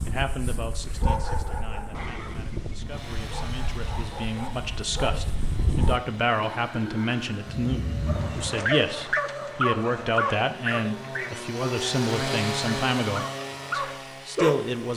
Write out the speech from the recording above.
It happened about 1669 that mathematical discovery of some interest was being much discussed. And Dr. Barrow happened to mention it to Newton, who said yes, he had worked out that and a few other similar things some time ago. Still, it was